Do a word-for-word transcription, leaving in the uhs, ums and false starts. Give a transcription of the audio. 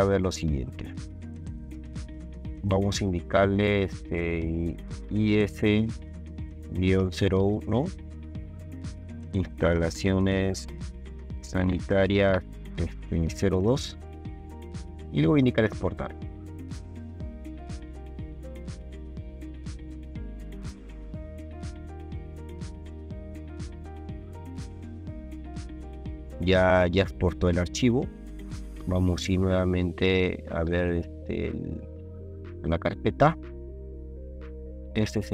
a ver lo siguiente. Vamos a indicarle este I S cero uno, instalaciones sanitarias este, cero dos, y luego indicar exportar. Ya, ya exportó el archivo. Vamos a ir nuevamente a ver este, el, la carpeta. Este es